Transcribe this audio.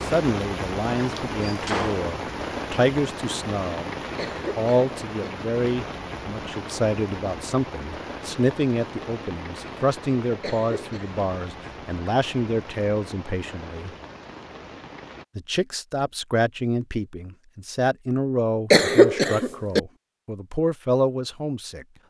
Suddenly the lions began to roar, tigers to snarl, all to get very much excited about something, sniffing at the openings, thrusting their paws through the bars, and lashing their tails impatiently. The chicks stopped scratching and peeping, and sat in a row to hear Strut crow, for the poor fellow was homesick,